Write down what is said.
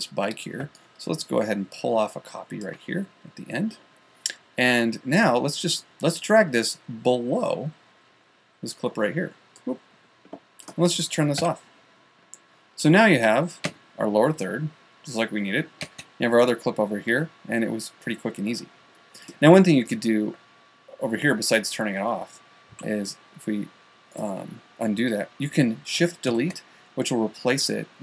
bike here. So let's go ahead and pull off a copy right here at the end. And now let's drag this below this clip right here. Whoop. Let's just turn this off. So now you have our lower third, just like we need it. You have our other clip over here, and it was pretty quick and easy. Now one thing you could do over here besides turning it off is if we undo that, you can Shift-Delete, which will replace it